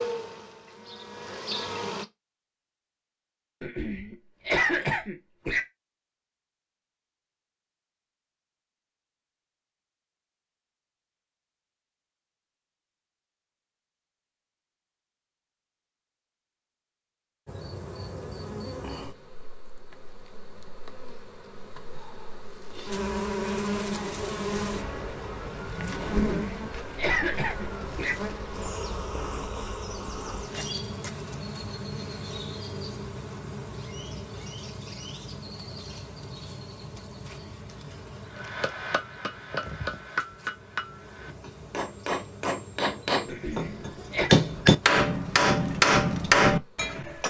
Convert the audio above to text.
(no speech)